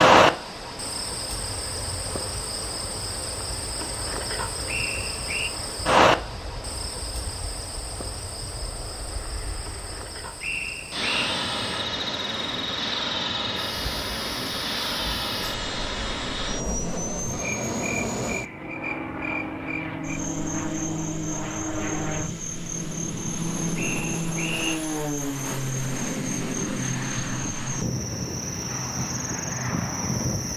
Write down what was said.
(no speech)